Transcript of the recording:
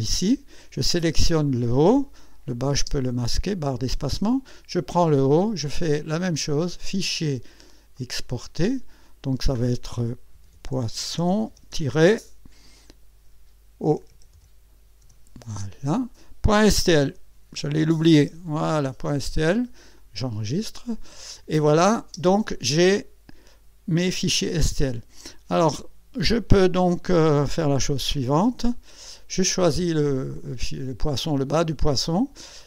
Ici, je sélectionne le haut, le bas je peux le masquer, barre d'espacement, je prends le haut, je fais la même chose, fichier exporter, donc ça va être poisson-o. Voilà, .stl, j'allais l'oublier, voilà, .stl, j'enregistre, et voilà, donc j'ai mes fichiers STL. Alors, je peux donc faire la chose suivante. Je choisis le poisson, le bas du poisson,